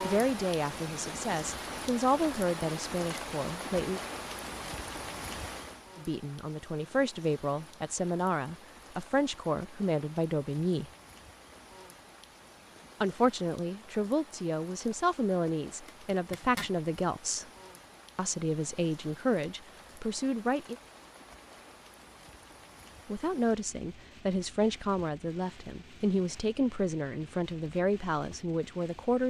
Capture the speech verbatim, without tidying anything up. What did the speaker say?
The very day after his success, Gonzalo heard that a Spanish corps lay beaten on the twenty-first of April at Seminara, a French corps commanded by d'Aubigny. Unfortunately, Trivulzio was himself a Milanese and of the faction of the Guelphs. The ferocity of his age and courage pursued right in without noticing that his French comrades had left him, and he was taken prisoner in front of the very palace in which were the quarters